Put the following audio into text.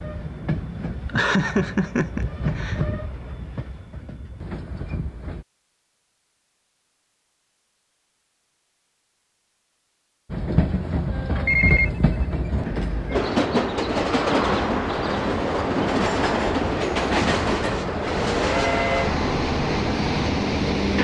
(no speech)